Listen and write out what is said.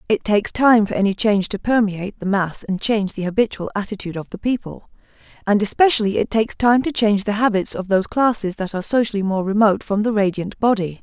It takes time for any change to permeate the mass and change the habitual attitude of the people. And especially it takes time to change the habits of those classes that are socially more remote from the radiant body.